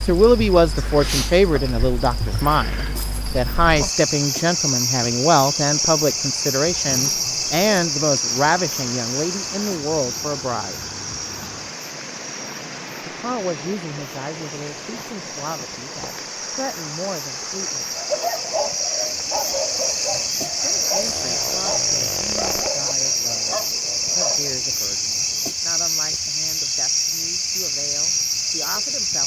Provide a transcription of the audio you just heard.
Sir Willoughby was the fortune favorite in the little doctor's mind, that high-stepping gentleman having wealth and public consideration, and the most ravishing young lady in the world for a bride. But Carl was using his eyes with an increasing suavity that threatened more than sweetness. Her dear is a virgin, not unlike the hand of destiny to avail. He offered himself